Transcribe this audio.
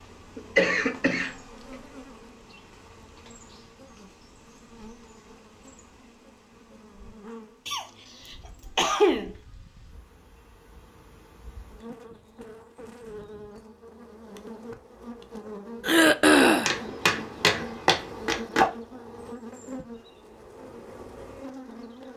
(no speech)